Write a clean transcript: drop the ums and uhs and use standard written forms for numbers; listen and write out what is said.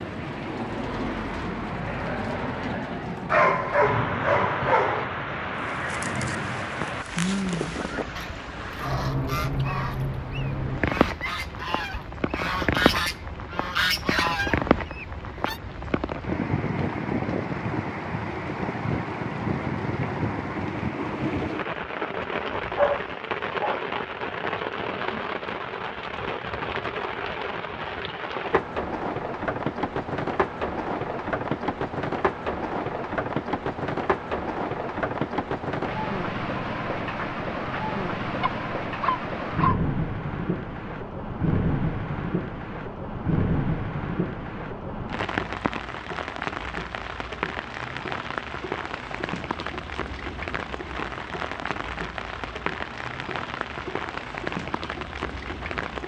(no speech)